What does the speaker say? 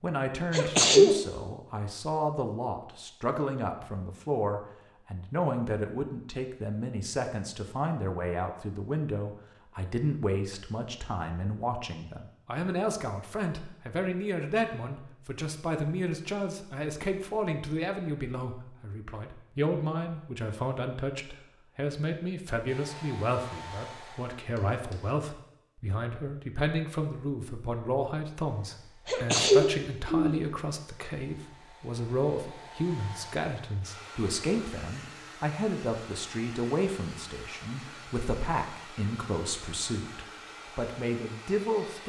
When I turned to do so, I saw the lot struggling up from the floor, and knowing that it wouldn't take them many seconds to find their way out through the window, I didn't waste much time in watching them. I am an Asgard friend. I'm very near to that one, for just by the merest chance I escaped falling to the avenue below, I replied. The old mine, which I found untouched, has made me fabulously wealthy, but what care I for wealth? Behind her, depending from the roof upon rawhide thongs, and stretching entirely across the cave, was a row of human skeletons. To escape them, I headed up the street away from the station, with the pack in close pursuit, but made a divil